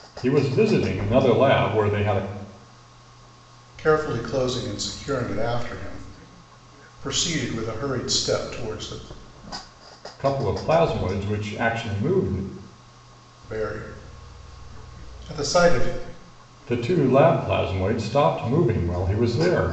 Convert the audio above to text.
He was visiting another lab where they had a... Carefully closing and securing it after him, proceeded with a hurried step towards it. A couple of plasmoids which actually moved. Barrier. At the sight of it, the two lab plasmoids stopped moving while he was there.